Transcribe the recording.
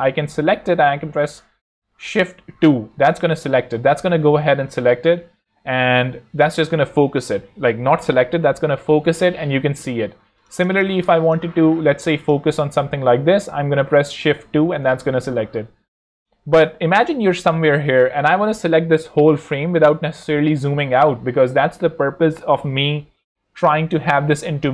I can select it and I can press Shift 2. That's going to select it. That's going to go ahead and select it, and that's just going to focus it. Like not selected, that's going to focus it and you can see it. Similarly, if I wanted to, let's say, focus on something like this, I'm going to press Shift 2 and that's going to select it. But imagine you're somewhere here and I want to select this whole frame without necessarily zooming out, because that's the purpose of me trying to have this into